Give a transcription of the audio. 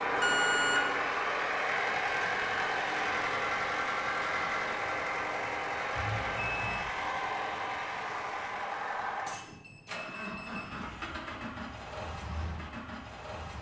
(no speech)